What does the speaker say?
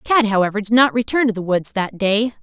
Tad, however, did not return to the woods that day.